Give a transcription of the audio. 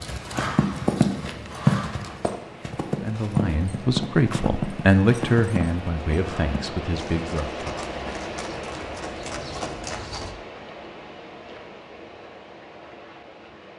And the lion was grateful and licked her hand by way of thanks with his big rough paw.